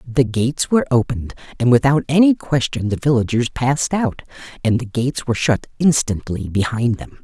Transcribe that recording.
The gates were opened, and without any question the villagers passed out, and the gates were shut instantly behind them.